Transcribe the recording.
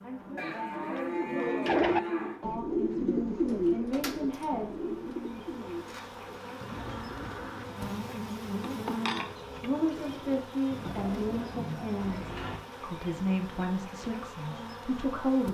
Rulers of cities and rulers of hands. It is named by Mr. Slickson, who took hold